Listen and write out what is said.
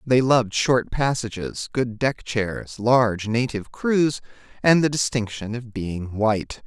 They loved short passages, good deck chairs, large native crews, and the distinction of being white.